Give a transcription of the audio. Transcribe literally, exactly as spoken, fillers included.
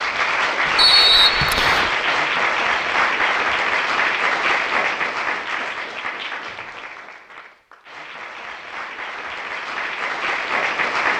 (no speech)